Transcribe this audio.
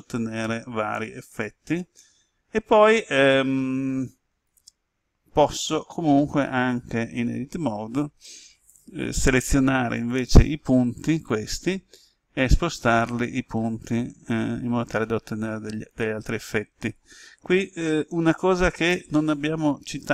ottenere vari effetti. E poi posso comunque anche in Edit Mode selezionare invece i punti, questi, e spostarli i punti in modo tale da ottenere degli altri effetti. Qui una cosa che non abbiamo citato